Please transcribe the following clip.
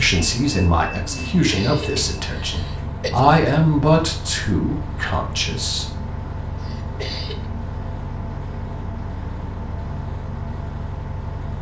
in my execution of this intention. I am but too conscious.